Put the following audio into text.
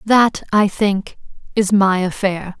That, I think, is my affair.